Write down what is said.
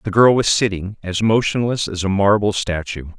The girl was sitting, as motionless as a marble statue.